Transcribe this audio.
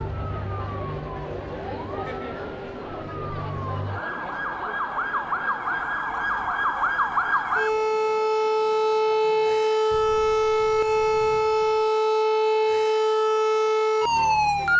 (no speech)